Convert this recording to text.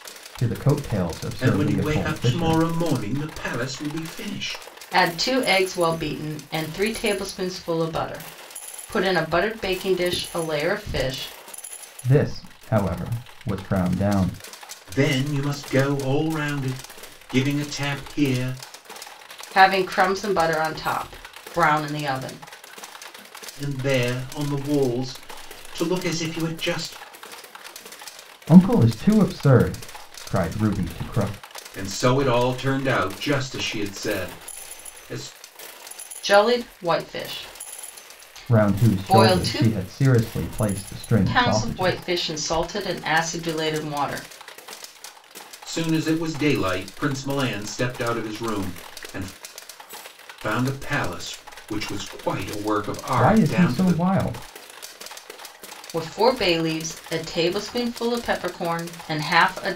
to the coattails of Sir Leopold. And when you wake up tomorrow morning, the palace will be finished. Add 2 eggs well beaten and 3 tablespoonfuls of butter. Put in a buttered baking dish a layer of fish. This, however, was frowned down. Then you must go all round it, giving a tap here. Having crumbs and butter on top, brown in the oven. And there, on the walls, to look as if you had just... Uncle is too absurd, cried Ruby to Crook. And so it all turned out just as she had said. As jellied whitefish. Round whose shoulders she had seriously placed a string of pounds of whitefish in salted and acidulated water. Soon as it was daylight, Prince Milan stepped out of his room and found a palace which was quite a work of art. Why is he so wild? With 4 bay leaves, a tablespoonful of peppercorn, and half a